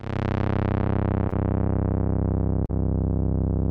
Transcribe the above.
(no speech)